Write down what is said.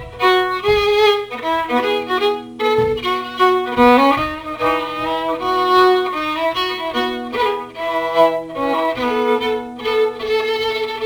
(no speech)